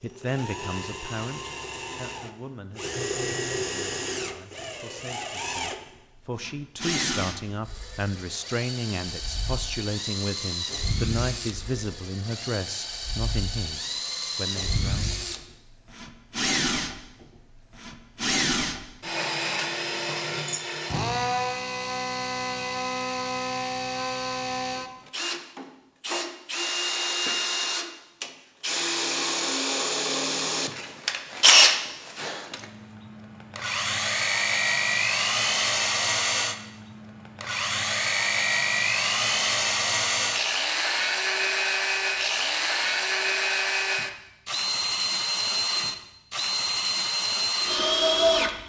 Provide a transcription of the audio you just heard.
It then becomes apparent that the woman has taken for safety, for she too, starting up and restraining and expostulating with him, the knife is visible in her dress, not in his, when they round.